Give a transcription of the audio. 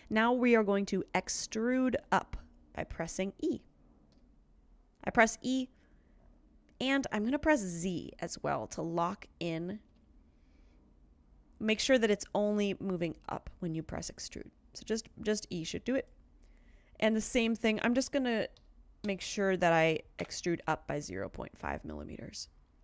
Now we are going to extrude up by pressing E. I press E, and I'm going to press Z as well to lock in. Make sure that it's only moving up when you press extrude. So just E should do it. And the same thing, I'm just going to make sure that I extrude up by 0.5 millimeters.